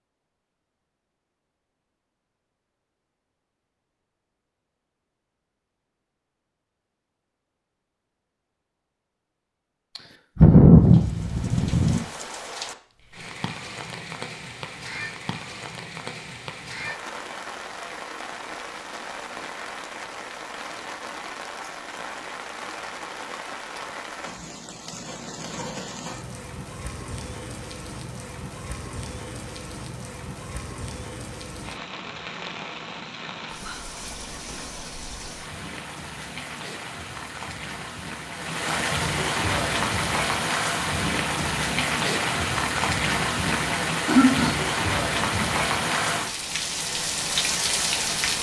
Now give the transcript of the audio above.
(no speech)